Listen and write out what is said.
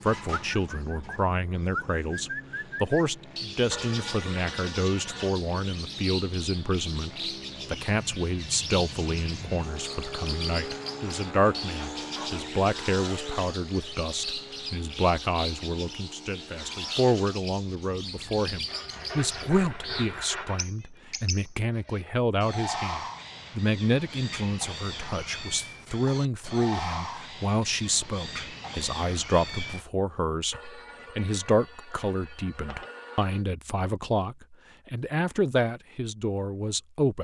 Fretful children were crying in their cradles. The horse destined for the knacker dozed forlorn in the field of his imprisonment. The cats waited stealthily in corners for the coming night. He was a dark man. His black hair was powdered with dust, and his black eyes were looking steadfastly forward along the road before him. "Miss Gwilt!" he exclaimed, and mechanically held out his hand. The magnetic influence of her touch was thrilling through him while she spoke. His eyes dropped before hers, and his dark color deepened. At 5 o'clock, and after that his door was open.